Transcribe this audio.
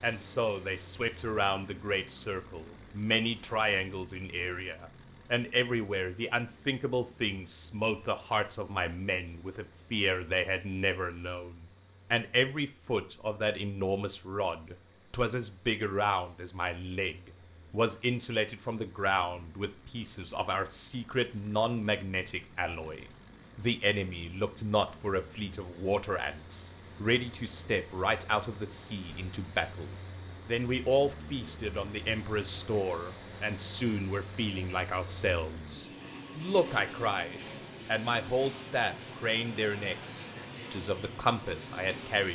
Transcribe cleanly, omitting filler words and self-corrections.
And so they swept around the great circle, many triangles in area, and everywhere the unthinkable thing smote the hearts of my men with a fear they had never known. And every foot of that enormous rod, 'twas as big around as my leg, was insulated from the ground with pieces of our secret non-magnetic alloy. The enemy looked not for a fleet of water ants, ready to step right out of the sea into battle. Then we all feasted on the Emperor's store, and soon were feeling like ourselves. "Look," I cried, and my whole staff craned their necks, which is of the compass I had carried